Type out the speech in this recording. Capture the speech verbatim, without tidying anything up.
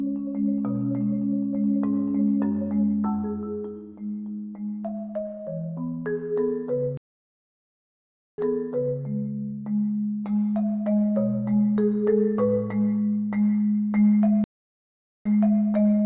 (no speech)